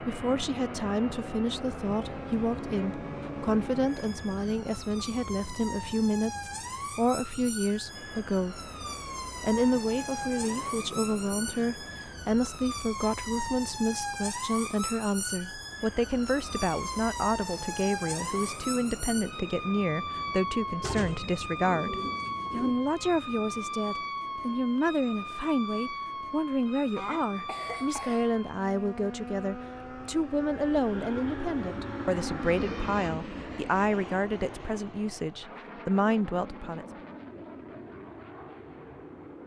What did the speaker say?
Before she had time to finish the thought, he walked in, confident and smiling as when she had left him a few minutes or a few years ago. And in the wave of relief which overwhelmed her, Annesley forgot Ruthven Smith's question and her answer. What they conversed about was not audible to Gabriel, who was too independent to get near, though too concerned to disregard. Young lodger of yours is dead, and your mother in a fine way, wondering where you are. Miss Gael and I will go together, 2 women alone and independent. For this abraded pile, the eye regarded its present usage, the mind dwelt upon its